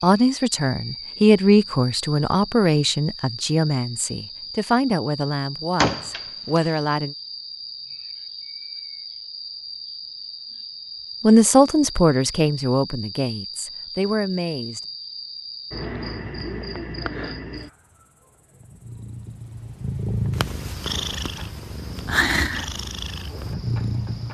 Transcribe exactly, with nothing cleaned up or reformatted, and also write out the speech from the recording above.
On his return, he had recourse to an operation of geomancy to find out where the lamp was, whether Aladdin... When the Sultan's porters came to open the gates, they were amazed.